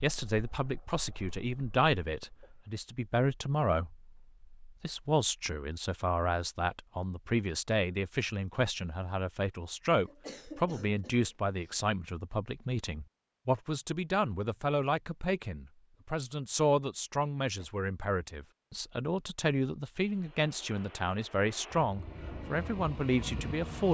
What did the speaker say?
Yesterday the public prosecutor even died of it, and is to be buried tomorrow." This was true in so far as that on the previous day the official in question had had a fatal stroke, probably induced by the excitement of the public meeting. What was to be done with a fellow like Kopeikin? The president saw that strong measures were imperative, and ought to tell you that the feeling against you in the town is very strong, for everyone believes you to be a fraud.